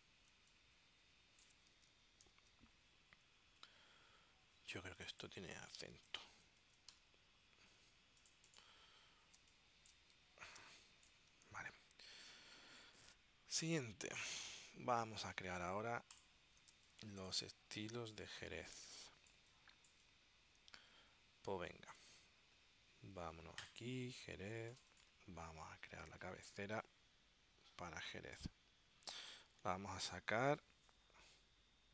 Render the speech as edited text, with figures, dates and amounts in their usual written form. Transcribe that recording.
Yo creo que esto tiene acento. Vale. Siguiente. Vamos a crear ahora los estilos de Jerez. Pues venga. Vámonos aquí, Jerez. Vamos a crear la cabecera para Jerez. Vamos a sacar